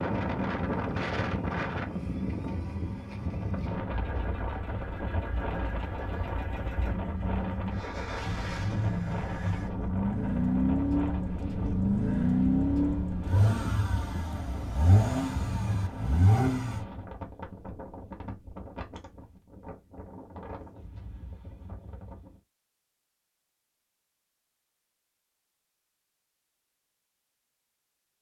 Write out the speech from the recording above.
(no speech)